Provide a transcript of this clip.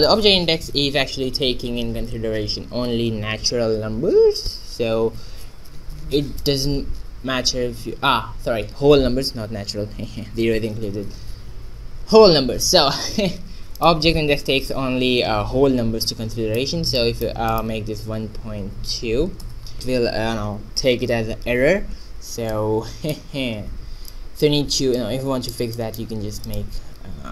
The object index is actually taking in consideration only natural numbers, so it doesn't matter if you whole numbers, not natural. 0 is included. Whole numbers. So object index takes only whole numbers to consideration. So if you make this 1.2, it will take it as an error. So so you need to, if you want to fix that, you can just make